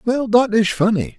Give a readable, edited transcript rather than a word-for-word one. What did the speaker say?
Well, that is funny.